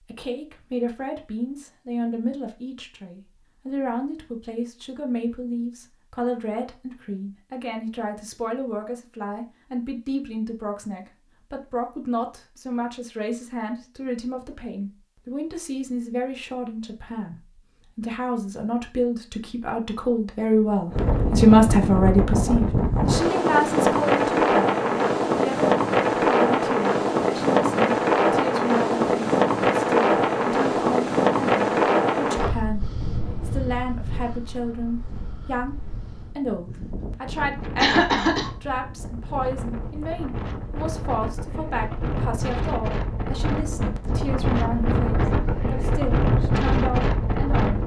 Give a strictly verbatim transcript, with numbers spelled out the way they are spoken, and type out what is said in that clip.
A cake made of red beans lay on the middle of each tray, and around it were placed sugar maple leaves, colored red and green. Again he tried to spoil the work as a fly and bit deeply into Brock's neck, but Brock would not so much as raise his hand to rid him of the pain. The winter season is very short in Japan, and the houses are not built to keep out the cold very well, as you must have already perceived. The chilling blast is cold in Japan. Happy children, young and old. I tried everything, traps and poison, in vain, and was forced to fall back because after all, as she listened, the tears ran down her face, but still she turned on and on.